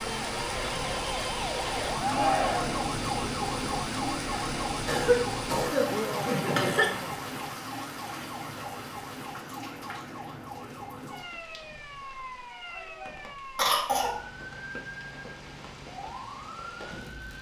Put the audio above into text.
(no speech)